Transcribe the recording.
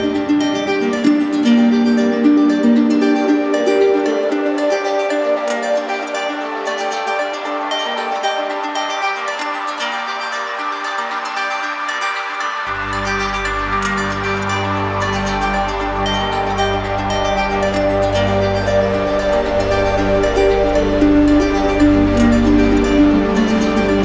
(no speech)